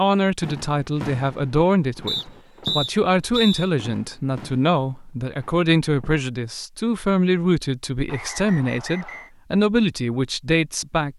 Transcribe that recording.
honor to the title they have adorned it with. But you are too intelligent not to know that according to a prejudice too firmly rooted to be exterminated, a nobility which dates back